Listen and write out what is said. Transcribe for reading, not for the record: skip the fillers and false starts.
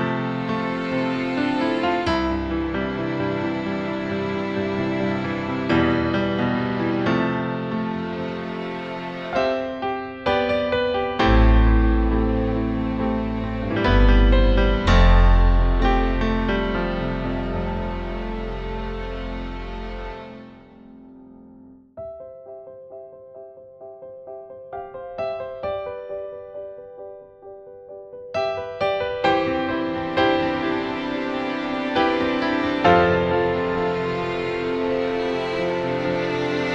(no speech)